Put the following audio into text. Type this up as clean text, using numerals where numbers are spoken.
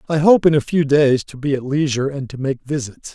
I hope in a few days to be at leisure and to make visits.